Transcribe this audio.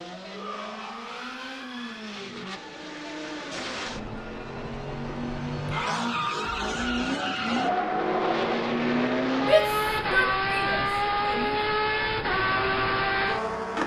(no speech)